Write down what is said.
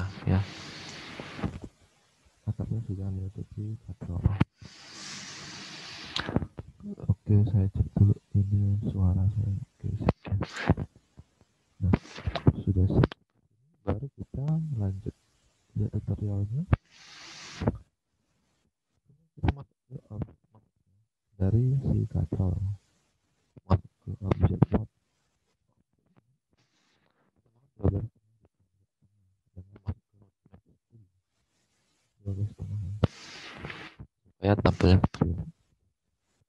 ya. Atapnya sudah menutupi baterai. Oke, saya cek dulu ini suara saya. Oke, sekian. Nah, sudah siap. Baru kita lanjut ke tutorialnya. Kita masuk ke object dari si katrol. Masuk ke object mode. Supaya tampilnya